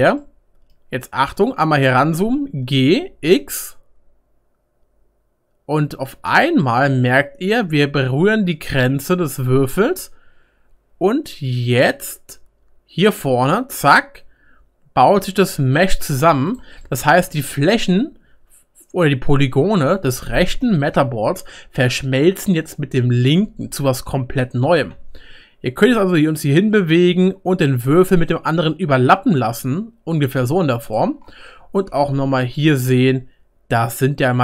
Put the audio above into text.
Ja. Jetzt Achtung, einmal hier ranzoomen. G, X. Und auf einmal merkt ihr, wir berühren die Grenze des Würfels. Und jetzt hier vorne, zack, baut sich das Mesh zusammen. Das heißt, die Flächen oder die Polygone des rechten Matterboards verschmelzen jetzt mit dem linken zu was komplett Neuem. Ihr könnt jetzt also uns hier hinbewegen und den Würfel mit dem anderen überlappen lassen. Ungefähr so in der Form. Und auch nochmal hier sehen, das sind ja mal